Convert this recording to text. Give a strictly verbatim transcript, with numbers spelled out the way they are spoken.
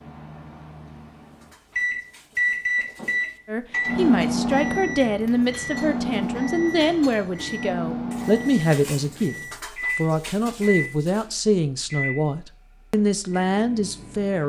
He might strike her dead in the midst of her tantrums, and then where would she go? Let me have it as a gift, for I cannot live without seeing Snow White. In this land is fair